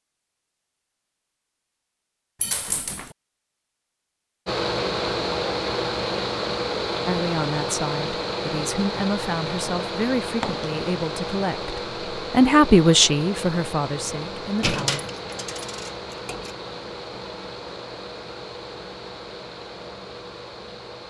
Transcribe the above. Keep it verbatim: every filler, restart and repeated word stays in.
Only on that side, ladies whom Emma found herself very frequently able to collect, and happy was she, for her father's sake, in the power.